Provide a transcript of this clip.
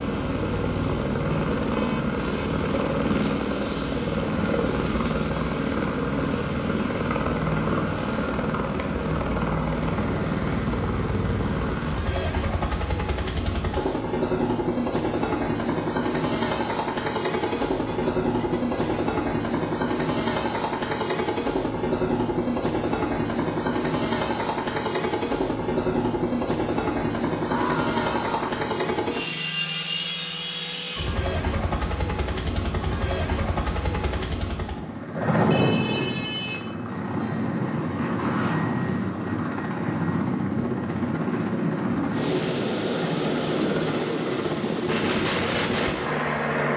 (no speech)